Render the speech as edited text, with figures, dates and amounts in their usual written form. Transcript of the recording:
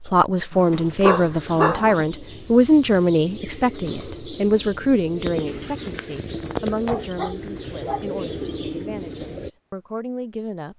plot was formed in favor of the fallen tyrant, who was in Germany expecting it, and was recruiting during expectancy among the Germans and Swiss in order to take advantage of it. Were accordingly given up